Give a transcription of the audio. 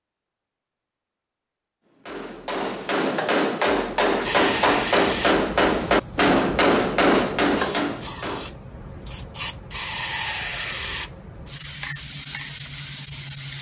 (no speech)